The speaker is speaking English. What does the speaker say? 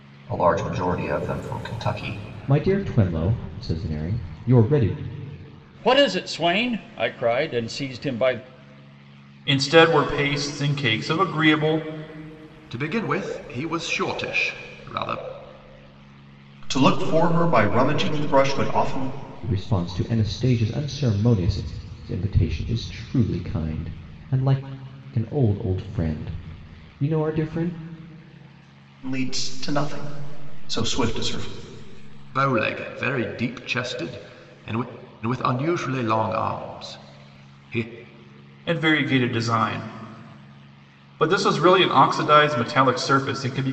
a large majority of them from Kentucky. "My dear Twemlow," says Neri, "you are ready." "What is it, Swain?" I cried, and seized him by... Instead were pastes and cakes of agreeable... To begin with, he was shortish, rather. To look for her by rummaging the brushwood often... The response to Anastasia's unceremonious invitation is truly kind, and like an old friend. You know our dear friend? Leads to nothing, so swift as her... Bowleg, very deep-chested, and with unusually long arms. And variegated design. But this was really an oxidized metallic surface. It could be